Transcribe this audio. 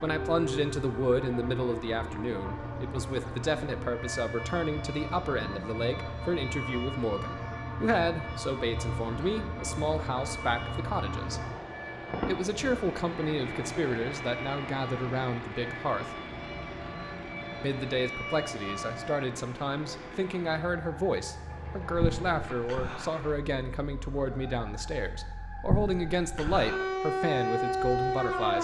When I plunged into the wood in the middle of the afternoon, it was with the definite purpose of returning to the upper end of the lake for an interview with Morgan, who had, so Bates informed me, a small house back of the cottages. It was a cheerful company of conspirators that now gathered around the big hearth. Amid the day's perplexities, I started sometimes thinking I heard her voice, her girlish laughter, or saw her again coming toward me down the stairs, or holding against the light her fan with its golden butterflies.